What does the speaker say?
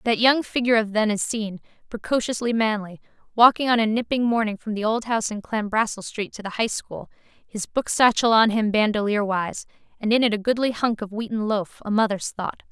That young figure of then is seen, precociously manly, walking on a nipping morning from the old house in Clanbrassil Street to the high school, his book satchel on him bandolier-wise, and in it a goodly hunk of wheaten loaf, a mother's thought.